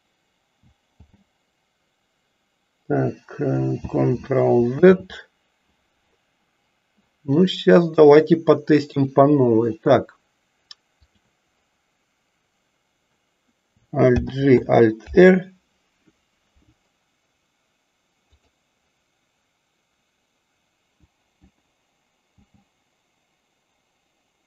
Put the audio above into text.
Так, Ctrl-Z. Ну, сейчас давайте потестим по новой. Так. Alt-G, Alt-R.